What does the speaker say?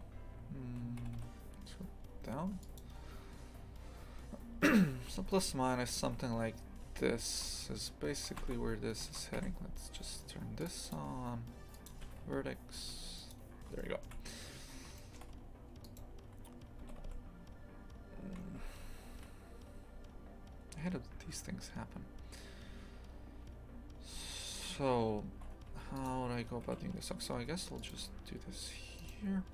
So down. So plus minus something like this is basically where this is heading. Let's just turn this on. Vertex. There you go. How do these things happen? So how do I go about doing this? So I guess we'll just do this here.